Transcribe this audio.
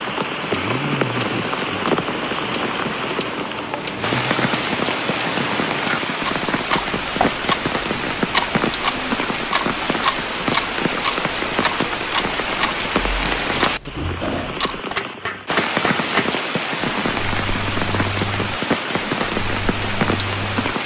(no speech)